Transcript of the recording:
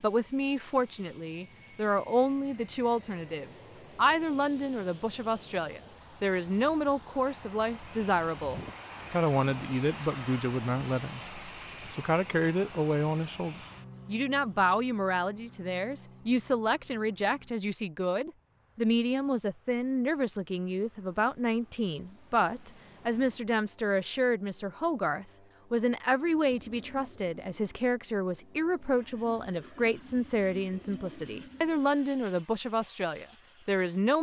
But with me, fortunately, there are only the two alternatives, either London or the bush of Australia. There is no middle course of life desirable. Kara wanted to eat it, but Guja would not let him. So Kara carried it away on his shoulder. You do not bow your morality to theirs. You select and reject as you see good. The medium was a thin, nervous-looking youth of about 19, but, as Mr. Dempster assured Mr. Hogarth, was in every way to be trusted, as his character was irreproachable and of great sincerity and simplicity. Either London or the bush of Australia. There is no